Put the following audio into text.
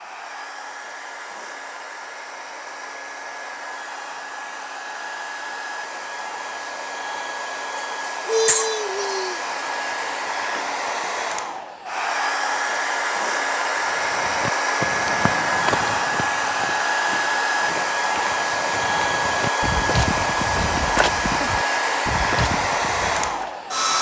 (no speech)